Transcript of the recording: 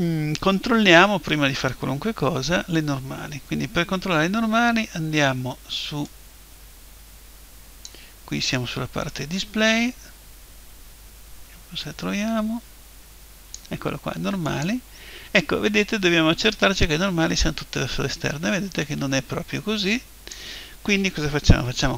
controlliamo prima di fare qualunque cosa le normali. Quindi per controllare le normali andiamo su, qui siamo sulla parte display, cosa troviamo? Eccolo qua, normali. Ecco, vedete, dobbiamo accertarci che le normali siano tutte verso l'esterno, vedete che non è proprio così. Quindi cosa facciamo? Facciamo